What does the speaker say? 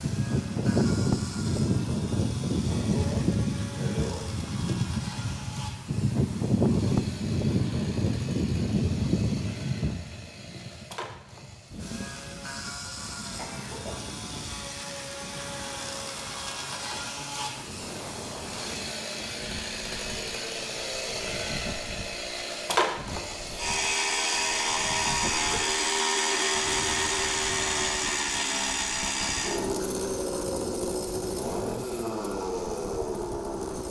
(no speech)